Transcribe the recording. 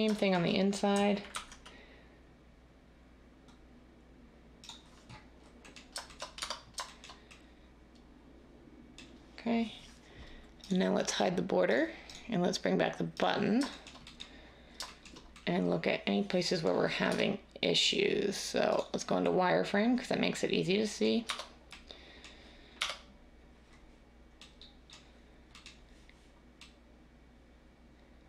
Same thing on the inside. Okay, now let's hide the border and let's bring back the button and look at any places where we're having issues. So let's go into wireframe because that makes it easy to see.